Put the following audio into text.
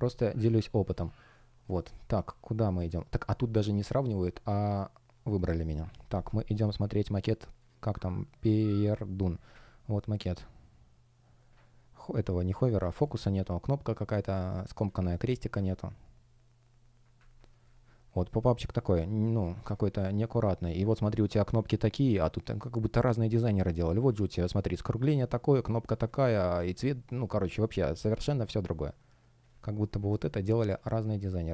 Просто делюсь опытом. Вот, так, куда мы идем? Так, а тут даже не сравнивают, а выбрали меня. Так, мы идем смотреть макет. Как там? Пердун. Вот макет. Этого не ховера, фокуса нету. Кнопка какая-то скомканная, крестика нету. Вот, попапчик такой, ну, какой-то неаккуратный. И вот смотри, у тебя кнопки такие, а тут как будто разные дизайнеры делали. Вот же у тебя, смотри, скругление такое, кнопка такая, и цвет, ну, короче, вообще совершенно все другое. Как будто бы вот это делали разные дизайнеры.